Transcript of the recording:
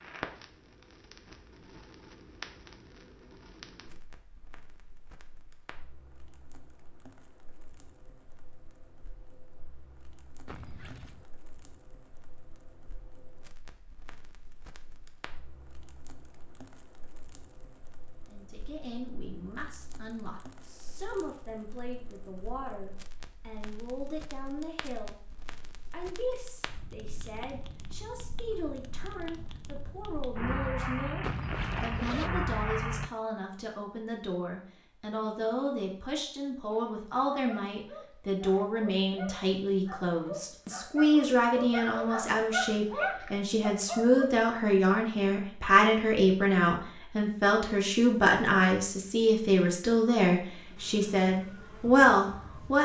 And to get in, we must unlock. Some of them played with the water and rolled it down the hill. And this, they said, shall speedily turn the poor old miller's mill. But none of the dollies was tall enough to open the door, and although they pushed and pulled with all their might, the door remained tightly closed. It squeezed Raggedy Ann almost out of shape, and she had smoothed out her yarn hair, patted her apron out, and felt her shoe button eyes to see if they were still there. She said, "Well, what